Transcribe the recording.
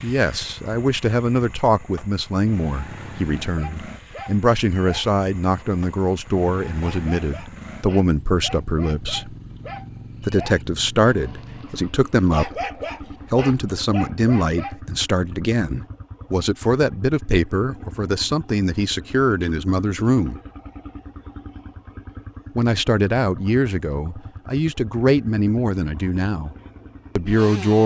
"Yes, I wish to have another talk with Miss Langmore," he returned, and brushing her aside, knocked on the girl's door and was admitted. The woman pursed up her lips. The detective started as he took them up, held them to the somewhat dim light, and started again. Was it for that bit of paper or for the something that he secured in his mother's room? "When I started out years ago, I used a great many more than I do now. The bureau drawer